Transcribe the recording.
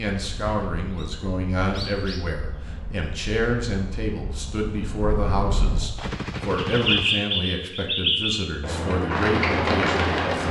and scouring was going on everywhere, and chairs and tables stood before the houses, for every family expected visitors for the great vacation.